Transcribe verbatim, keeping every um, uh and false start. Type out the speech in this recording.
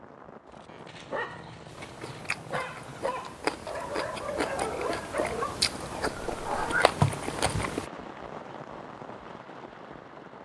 (no speech)